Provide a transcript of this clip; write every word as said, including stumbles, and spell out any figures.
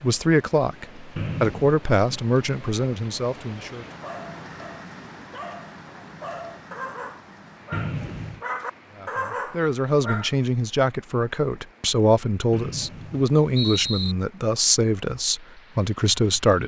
It was three o'clock. At a quarter past, a merchant presented himself to ensure... There is her husband changing his jacket for a coat, so often told us. It was no Englishman that thus saved us. Monte Cristo started.